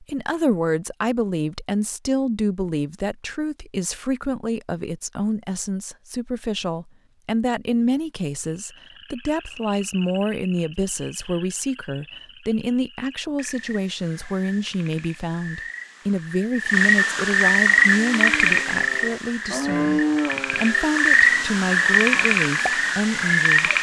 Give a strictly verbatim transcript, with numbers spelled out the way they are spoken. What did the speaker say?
In other words, I believed and still do believe that truth is frequently of its own essence superficial, and that in many cases the depth lies more in the abysses where we seek her than in the actual situations wherein she may be found. In a very few minutes it arrived near enough to be accurately discerned, and found it, to my great relief, uninjured.